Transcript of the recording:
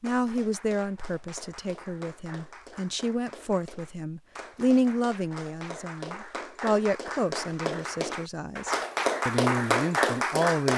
Now he was there on purpose to take her with him, and she went forth with him, leaning lovingly on his arm, while yet close under her sister's eyes. But in an instant, all the